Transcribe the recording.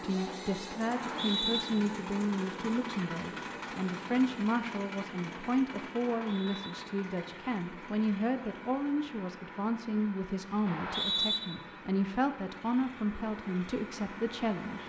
D'Estrades came personally to bring news to Luxembourg, and the French marshal was on the point of forwarding a message to the Dutch camp, when he heard that Orange was advancing with his army to attack him, and he felt that honour compelled him to accept the challenge.